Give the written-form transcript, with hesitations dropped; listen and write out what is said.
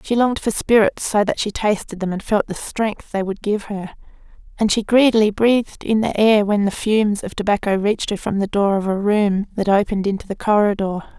She longed for spirits so that she tasted them and felt the strength they would give her, and she greedily breathed in the air when the fumes of tobacco reached her from the door of a room that opened into the corridor